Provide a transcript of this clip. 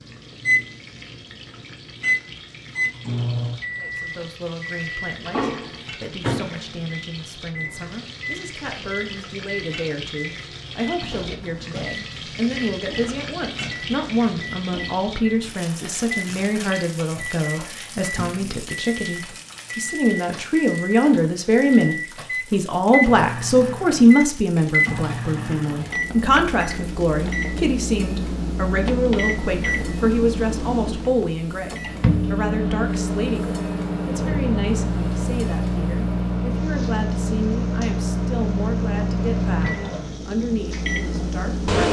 Those little green plant lice that do so much damage in the spring and summer. Mrs. Catbird is delayed a day or two. I hope she'll get here today, and then we'll get busy at once. Not one among all Peter's friends is such a merry-hearted little fellow as Tommy Tit the Chickadee. He's sitting in that tree over yonder this very minute. He's all black, so of course he must be a member of the Blackbird family. In contrast with Glory, Kitty seemed a regular little Quaker, for he was dressed almost wholly in gray, a rather dark slaty gray. It's very nice of you to say that, Peter. If you are glad to see me, I am still more glad to get back underneath this dark